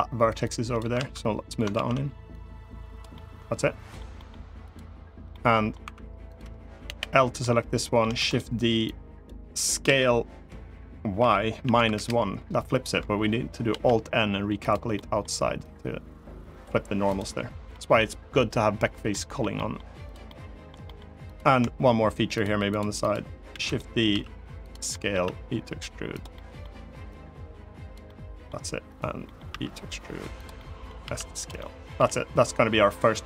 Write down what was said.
vertex is over there, so let's move that one in. That's it. And L to select this one, shift D, scale Y -1. That flips it, but we need to do Alt N and recalculate outside to flip the normals there. That's why it's good to have backface culling on. And one more feature here, maybe on the side. Shift D, scale E to extrude. That's it. And E to extrude. S to scale. That's it. That's going to be our first